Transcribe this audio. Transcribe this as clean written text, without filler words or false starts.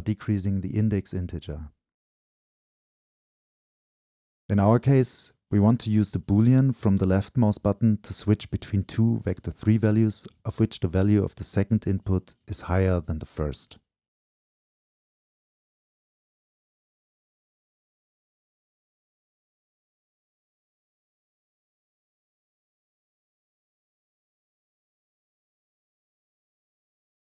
decreasing the index integer. In our case, we want to use the Boolean from the left mouse button to switch between two vector3 values, of which the value of the second input is higher than the first.